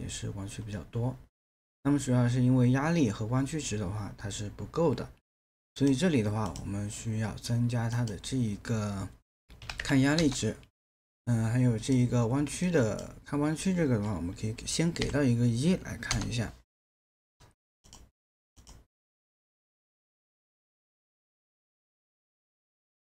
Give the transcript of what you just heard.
也是弯曲比较多。那么主要是因为压力和弯曲值的话它是不够的，所以这里的话我们需要增加它的这一个看压力值，还有这一个弯曲的看弯曲这个的话，我们可以先给到一个1来看一下。